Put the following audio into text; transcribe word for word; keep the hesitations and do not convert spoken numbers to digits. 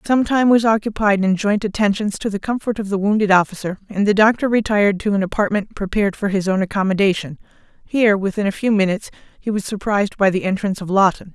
Some time was occupied in joint attentions to the comfort of the wounded officer, and the doctor retired to an apartment prepared for his own accommodation. Here, within a few minutes, he was surprised by the entrance of Lawton.